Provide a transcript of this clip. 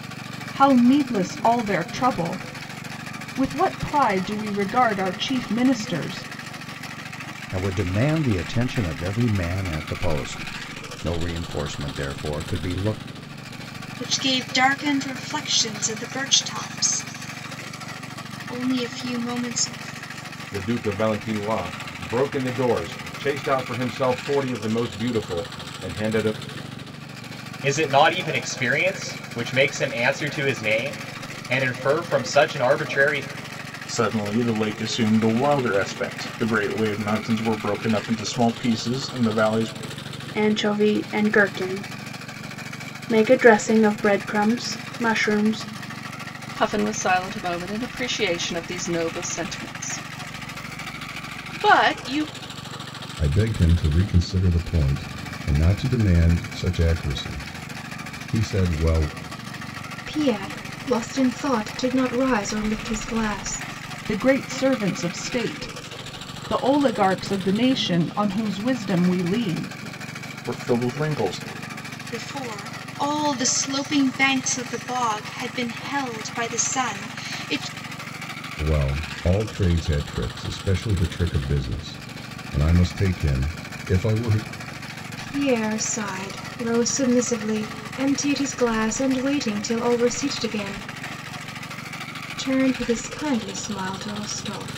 How needless all their trouble! With what pride do we regard our chief ministers! And would demand the attention of every man at the post. No reinforcement, therefore, could be looked, which gave darkened reflections of the birch tops. Only a few moments. The Duke of Valentinois broke in the doors, chased out for himself 40 of the most beautiful, and handed it. Is it not even experience which makes him answer to his name, and infer from such an arbitrary... Suddenly, the lake assumed a wilder aspect. The great wave mountains were broken up into small pieces, and the valleys... Anchovy and gherkin. Make a dressing of breadcrumbs, mushrooms. Puffin was silent a moment in appreciation of these noble sentiments. But you... I begged him to reconsider the point, and not to demand such accuracy. He said, well... Pierre, lost in thought, did not rise or lift his glass. The great servants of state, the oligarchs of the nation on whose wisdom we lean, were filled with wrinkles. Before, all the sloping banks of the bog had been held by the sun. Well, all trades had tricks, especially the trick of business. And I must take him, if I were... Pierre sighed, rose submissively, emptied his glass, and waiting till all were seated again, turned with his kindly smile to Rostov.